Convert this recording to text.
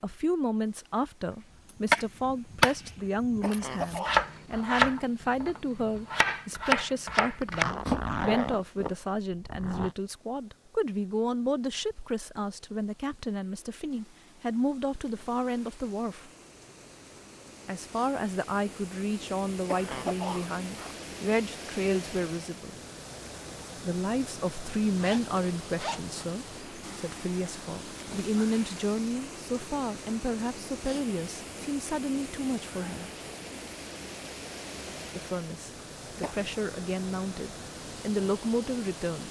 A few moments after, Mr. Fogg pressed the young woman's hand, and having confided to her his precious carpet bag, went off with the sergeant and his little squad. "Could we go on board the ship?" Chris asked when the captain and Mr. Finney had moved off to the far end of the wharf. As far as the eye could reach on the white plain behind, red trails were visible. "The lives of 3 men are in question, sir," said Phileas Fogg. The imminent journey, so far and perhaps so perilous, seemed suddenly too much for him. The furnace, the pressure again mounted, and the locomotive returned.